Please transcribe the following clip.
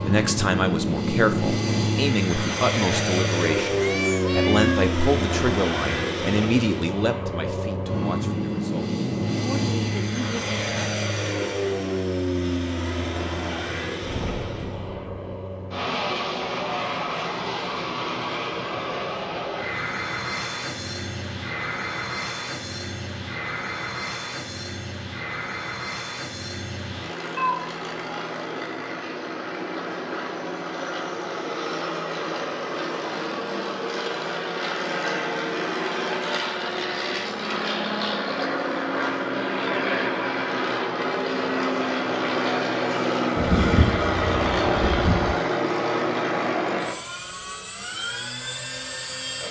The next time I was more careful, aiming with the utmost deliberation. At length I pulled the trigger line and immediately leapt to my feet to watch for the result. 48 immediately